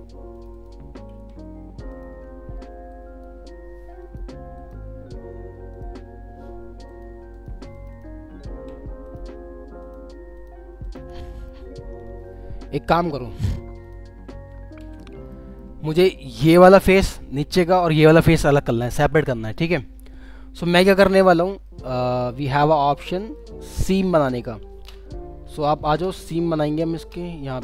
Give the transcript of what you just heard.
एक काम करूं, मुझे ये वाला फेस नीचे का और ये वाला फेस अलग करना है, सेपरेट करना है, ठीक है। सो मैं क्या करने वाला हूँ, वी हैव अ ऑप्शन सीम बनाने का। सो आप आ जाओ, सीम बनाएंगे हम इसके यहाँ